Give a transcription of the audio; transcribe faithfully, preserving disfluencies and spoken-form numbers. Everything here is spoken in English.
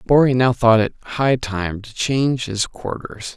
Bori now thought it high time to change his quarters.